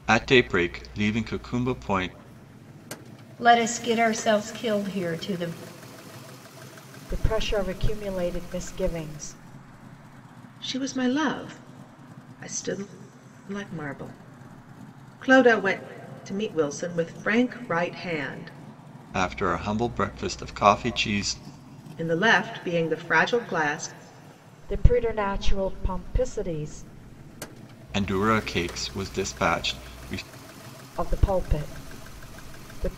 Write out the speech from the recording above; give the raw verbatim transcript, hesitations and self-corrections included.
At daybreak, leaving Kukumba Point. Let us get ourselves killed here to the... The pressure of accumulated misgivings. She was my love. I stood like marble. Clodagh went to meet Wilson with frank right hand. After a humble breakfast of coffee, cheese. In the left being the fragile glass. The preternatural pompicities. And Dura cakes was dispatched. Of the pulpit. The